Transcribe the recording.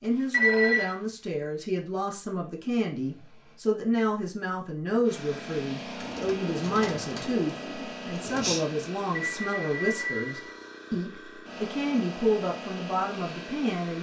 In his roll down the stairs he had lost some of the candy, so that now his mouth and nose were free, though he was minus a tooth and several of his long smeller whiskers. The candy pulled up from the bottom of the pan and